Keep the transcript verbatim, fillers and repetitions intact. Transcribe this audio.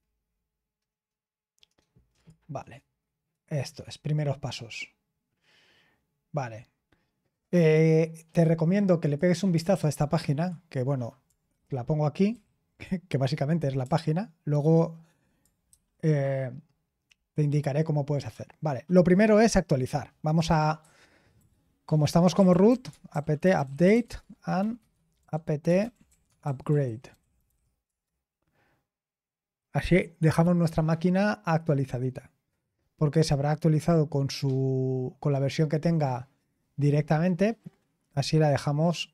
Vale. Esto es primeros pasos. Vale. Eh, te recomiendo que le pegues un vistazo a esta página, que bueno, la pongo aquí, que básicamente es la página. Luego eh, te indicaré cómo puedes hacer. Vale, lo primero es actualizar. Vamos a, como estamos como root, apt update and apt upgrade. Así dejamos nuestra máquina actualizadita, porque se habrá actualizado con, su, con la versión que tenga directamente. Así la dejamos